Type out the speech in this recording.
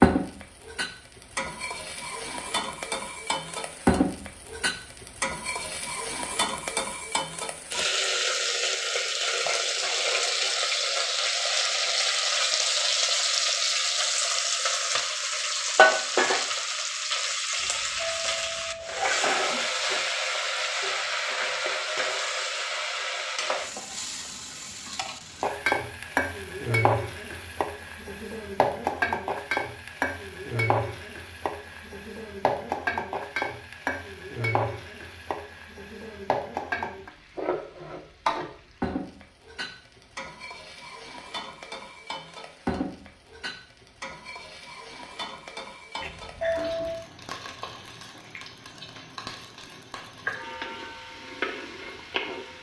(no speech)